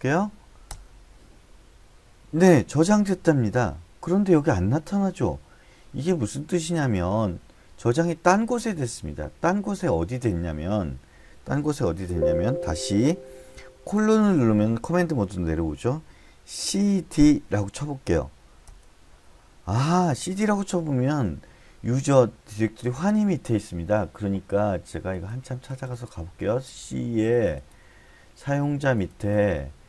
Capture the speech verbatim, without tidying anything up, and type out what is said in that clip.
볼게요. 네, 저장됐답니다. 그런데 여기 안 나타나죠? 이게 무슨 뜻이냐면 저장이 딴 곳에 됐습니다. 딴 곳에 어디 됐냐면 딴 곳에 어디 됐냐면 다시 콜론을 누르면 커맨드 모드로 내려오죠. 씨디라고 쳐볼게요. 아, 씨디라고 쳐보면 유저 디렉토리 환희 밑에 있습니다. 그러니까 제가 이거 한참 찾아가서 가볼게요. C에 사용자 밑에